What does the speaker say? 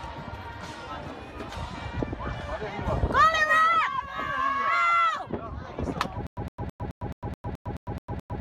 (no speech)